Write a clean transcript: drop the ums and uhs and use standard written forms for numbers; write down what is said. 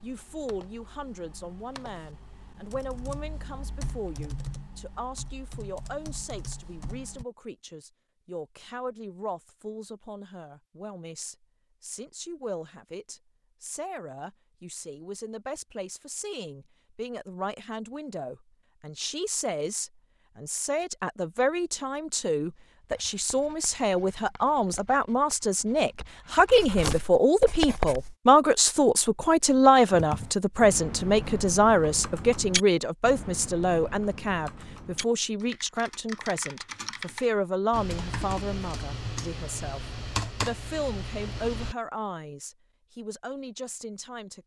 You fool, you hundreds on one man, and when a woman comes before you to ask you for your own sakes to be reasonable creatures, your cowardly wrath falls upon her. Well, miss, since you will have it, Sarah, you see, was in the best place for seeing, being at the right-hand window, and she says, and said at the very time too, that she saw Miss Hale with her arms about master's neck, hugging him before all the people. Margaret's thoughts were quite alive enough to the present to make her desirous of getting rid of both Mr. Lowe and the cab before she reached Crampton Crescent, for fear of alarming her father and mother, with herself. But a film came over her eyes. He was only just in time to